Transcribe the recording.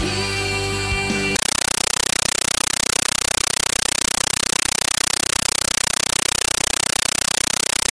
(no speech)